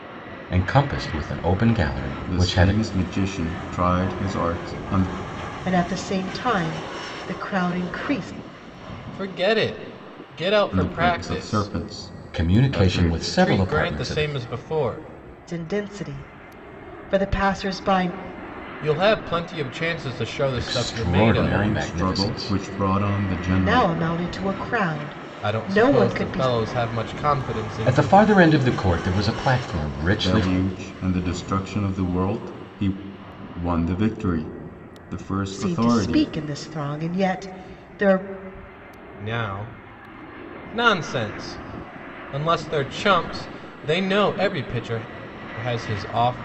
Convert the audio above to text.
encompassed with an open gallery, which had its magician tried his art on. And at the same time, the crowd increased. Forget it. Get out for practice. Serpents. Communication with several apartments. The same as before. It's in density. For the passers-by. You'll have plenty of chances to show the stuff you're made of. Struggle, which brought on the general. Now amounted to a crowd. I don't suppose the fellows have much confidence in. At the farther end of the court, there was a platform richly. Deluge and the destruction of the world. He won the victory. The first authority. To speak in this throng, and yet they're. Now, nonsense. Unless they're chumps, they know every pitcher has his off